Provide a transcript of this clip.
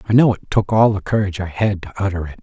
I know it took all the courage I had to utter it.